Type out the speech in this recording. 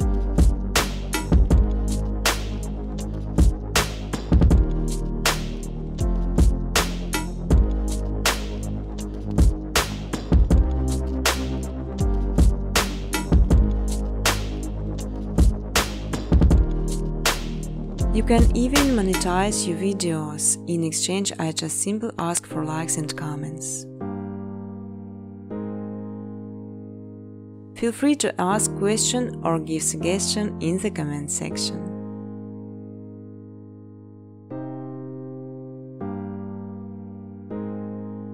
You can even monetize your videos. In exchange, I just simply ask for likes and comments. Feel free to ask questions or give suggestions in the comment section.